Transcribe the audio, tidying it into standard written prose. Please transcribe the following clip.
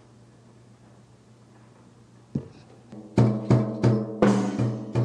(no speech)